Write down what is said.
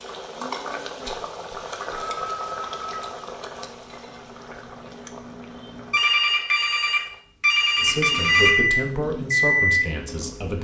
Consistent with the temper and circumstances of a